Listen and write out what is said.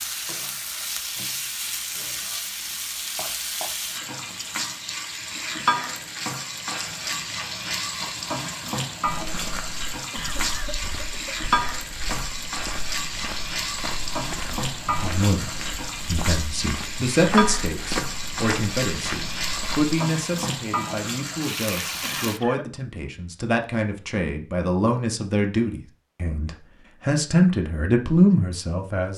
The separate states, or confederacy, would be necessitated by mutual jealousy to avoid the temptations to that kind of trade by the lowness of their duties, and has tempted her to plume herself as